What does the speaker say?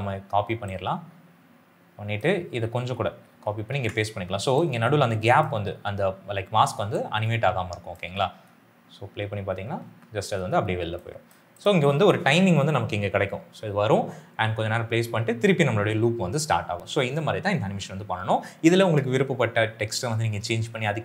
நம்ம காப்பி பண்ணிடலாம். பண்ணிவிட்டு இதை கொஞ்சம் கூட காப்பி பண்ணி இங்கே பேஸ்ட் பண்ணிக்கலாம். ஸோ இங்கே நடுவில் அந்த கேப் வந்து அந்த லைக் மாஸ்க் வந்து அனிமேட் ஆகாமல் இருக்கும். ஓகேங்களா? ஸோ ப்ளே பண்ணி பார்த்தீங்கன்னா ஜஸ்ட் அது வந்து அப்படியே வெளில போயிடும். ஸோ இங்கே வந்து ஒரு டைமிங் வந்து நமக்கு இங்கே கிடைக்கும். ஸோ இது வரும் அண்ட் கொஞ்சம் நேரம் ப்ளேஸ் பண்ணிட்டு திருப்பி நம்மளுடைய லூப் வந்து ஸ்டார்ட் ஆகும். ஸோ இந்த மாதிரி தான் இந்த அனிமேஷன் வந்து பண்ணணும். இதில் உங்களுக்கு விருப்பப்பட்ட டெக்ஸ்ட்டை வந்து நீங்கள் சேஞ்ச் பண்ணி அதுக்கு